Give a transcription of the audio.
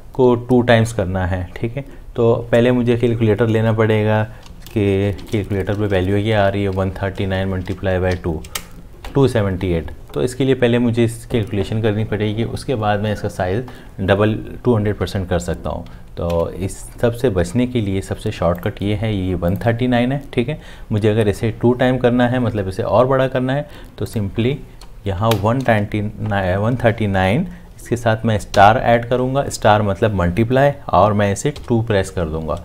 को 2 टाइम्स करना है, ठीक है। तो पहले मुझे कैलकुलेटर लेना पड़ेगा कि कैलकुलेटर पे वैल्यू क्या आ रही है, 139 मल्टीप्लाई बाई 2 278। तो इसके लिए पहले मुझे इस कैलकुलेशन करनी पड़ेगी, उसके बाद मैं इसका साइज़ डबल 200% कर सकता हूँ। तो इस सब से बचने के लिए सबसे शॉर्टकट ये है, ये 139 है, ठीक है। मुझे अगर इसे 2 टाइम करना है, मतलब इसे और बड़ा करना है, तो सिंपली यहाँ 139 इसके साथ मैं स्टार ऐड करूँगा। स्टार मतलब मल्टीप्लाई, और मैं इसे 2 प्रेस कर दूँगा।